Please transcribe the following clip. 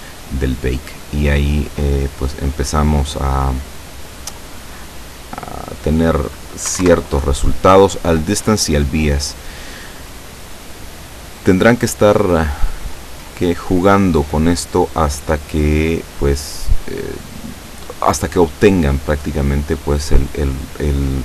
del bake, y ahí pues empezamos a tener ciertos resultados al distance y al bias. Tendrán que estar jugando con esto hasta que pues hasta que obtengan prácticamente pues el